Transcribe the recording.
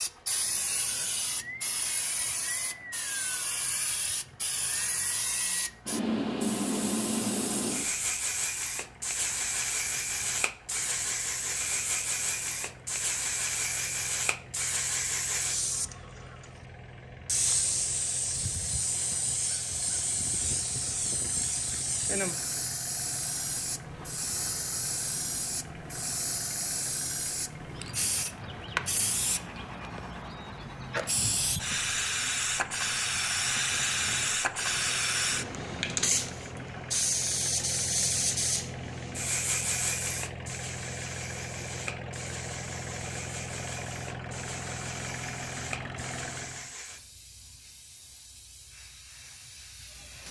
Yan naman.